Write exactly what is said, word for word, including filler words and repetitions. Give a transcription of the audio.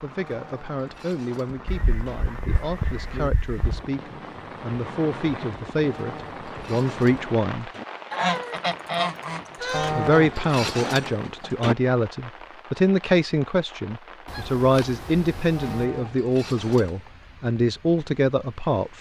the figure apparent only when we keep in mind the artless character of the speaker and the four feet of the favourite, one for each wine. A very powerful adjunct to ideality, but in the case in question, it arises independently of the author's will and is altogether apart